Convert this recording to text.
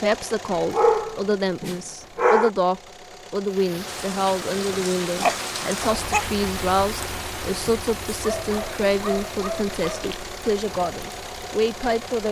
Perhaps the cold, or the dampness, or the dark, or the wind that howled under the window and tossed the trees roused a sort of persistent craving for the fantastic pleasure garden, where he paid for the